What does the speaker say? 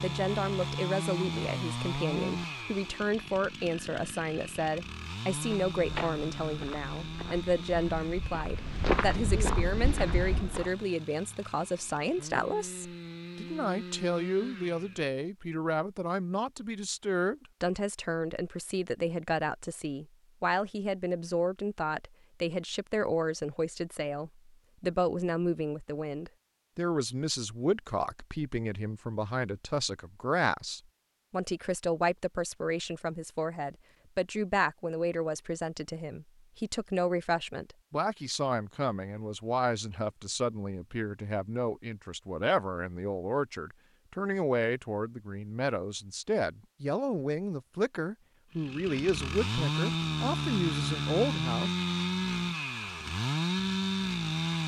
The gendarme looked irresolutely at his companion, who returned for answer a sign that said, "I see no great harm in telling him now," and the gendarme replied, "That his experiments have very considerably advanced the cause of science, doubtless?" "Didn't I tell you the other day, Peter Rabbit, that I'm not to be disturbed?" Dantès turned and perceived that they had got out to sea. While he had been absorbed in thought, they had shipped their oars and hoisted sail. The boat was now moving with the wind. There was Mrs. Woodcock peeping at him from behind a tussock of grass. Monte Cristo wiped the perspiration from his forehead, but drew back when the waiter was presented to him. He took no refreshment. Blackie saw him coming and was wise enough to suddenly appear to have no interest whatever in the old orchard, turning away toward the green meadows instead. Yellow Wing the Flicker, who really is a woodpecker, often uses an old house